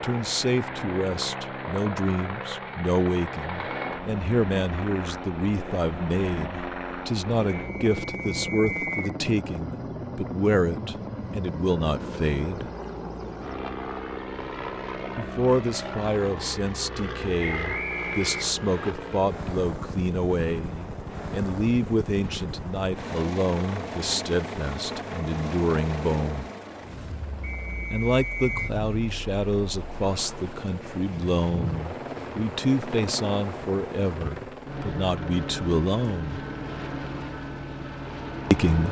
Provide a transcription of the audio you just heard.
Turn safe to rest, no dreams, no waking. And here, man, here's the wreath I've made. 'Tis not a gift that's worth the taking, but wear it, and it will not fade. Before this fire of sense decay, this smoke of thought blow clean away, and leave with ancient night alone the steadfast and enduring bone. And like the cloudy shadows across the country blown, we two face on forever, but not we two alone.